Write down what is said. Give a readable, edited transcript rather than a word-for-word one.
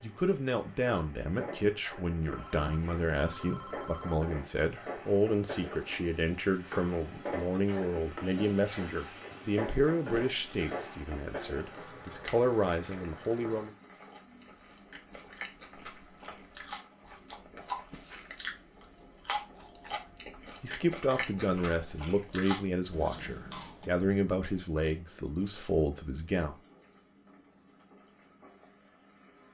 You could have knelt down, damn it, Kitch, when your dying mother asked you, Buck Mulligan said. Old and secret, she had entered from a warning world, an Indian messenger. The Imperial British State, Stephen answered, his color rising in the Holy Roman... He skipped off the gun rest and looked gravely at his watcher, gathering about his legs the loose folds of his gown.